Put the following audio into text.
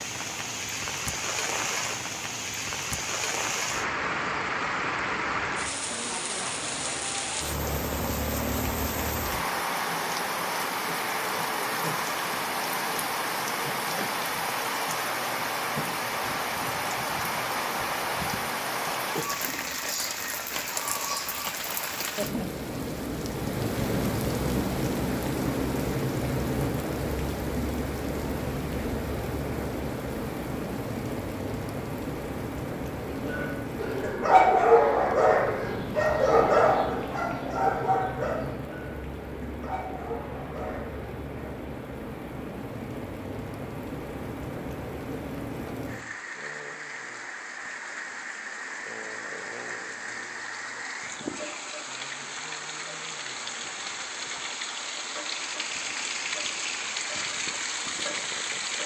(no speech)